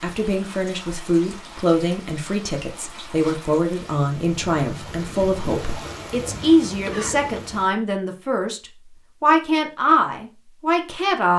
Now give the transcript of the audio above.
After being furnished with food, clothing, and free tickets, they were forwarded on in triumph and full of hope. It's easier the second time than the first. Why can't I? Why can't I?